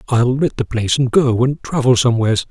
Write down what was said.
I'll rid the place and go and travel somewheres.